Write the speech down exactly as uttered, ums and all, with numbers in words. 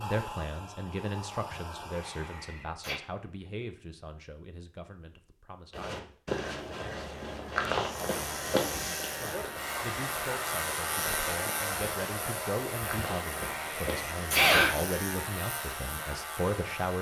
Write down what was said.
their plans and given instructions to their servants and vassals how to behave to Sancho in his government of the promised island. The Duke told Sancho to prepare and get ready to go and be governor, for his island was already looking out for him as for the shower